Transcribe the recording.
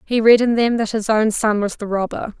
He read in them that his own son was the robber.